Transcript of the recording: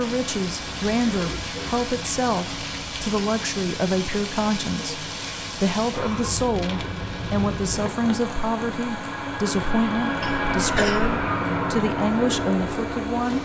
riches, grandeur, health itself, to the luxury of a pure conscience, the health of the soul, and what the sufferings of poverty, disappointment, despair, to the anguish of an afflicted one?